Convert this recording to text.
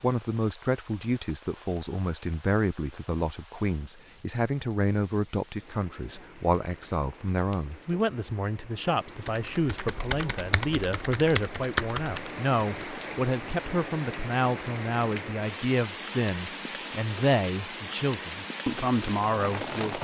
One of the most dreadful duties that falls almost invariably to the lot of queens is having to reign over adopted countries while exiled from their own. We went this morning to the shops to buy shoes for Polenka and Lida, for theirs are quite worn out. No, what has kept her from the canal till now is the idea of sin, and they, the children, who come tomorrow will